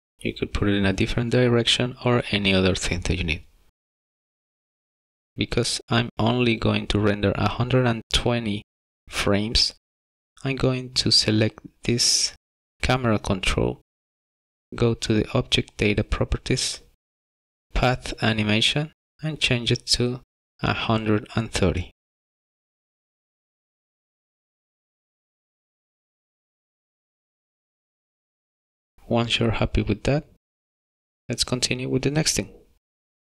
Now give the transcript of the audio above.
You could put it in a different direction or any other thing that you need. Because I'm only going to render 120 frames, I'm going to select this camera control, go to the object data properties, path animation, and change it to 130. Once you're happy with that, let's continue with the next thing.